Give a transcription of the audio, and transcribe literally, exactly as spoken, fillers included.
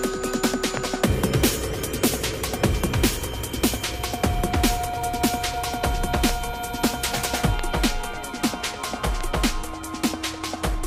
(no speech)